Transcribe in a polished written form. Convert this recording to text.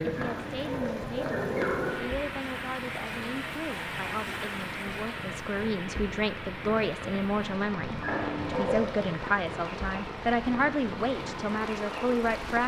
If he had stayed in his neighborhood, he would have been regarded as an inferior by all the ignorant and worthless Koreans who drank the glorious and immortal memory. To be so good and pious all the time that I can hardly wait till matters are fully right for